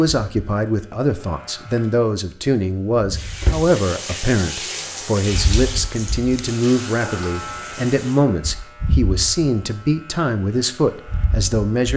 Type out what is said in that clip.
was occupied with other thoughts than those of tuning was, however, apparent, for his lips continued to move rapidly, and at moments he was seen to beat time with his foot, as though measuring